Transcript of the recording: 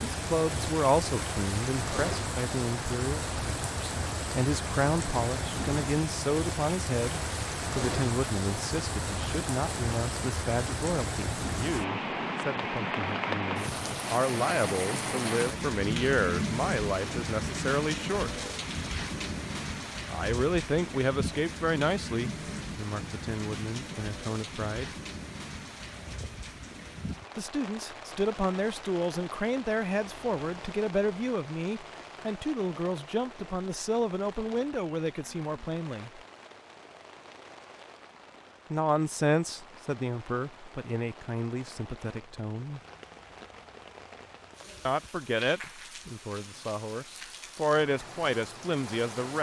clothes were also cleaned and pressed by the imperial powers, and his crown polished and again sewed upon his head, for the Tin Woodman insisted he should not renounce this badge of royalty. You, said the Pumpkinhead dreamily, are liable to live for many years. My life is necessarily short. I really think we have escaped very nicely, remarked the Tin Woodman in a tone of pride. The students stood upon their stools and craned their heads forward to get a better view of me, and 2 little girls jumped upon the sill of an open window where they could see more plainly. Nonsense, said the Emperor, but in a kindly, sympathetic tone. Not forget it, retorted the Sawhorse, for it is quite as flimsy as the rest.